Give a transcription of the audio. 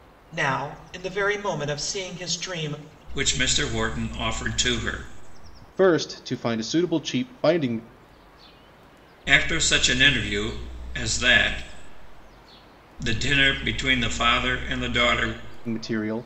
now, in the very moment of seeing his dream, which Mr. Wharton offered to her. First, to find a suitable cheap binding. After such an interview as that, the dinner between the father and the daughter material